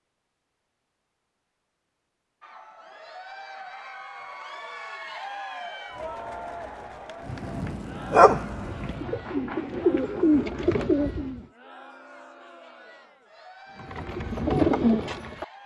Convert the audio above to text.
(no speech)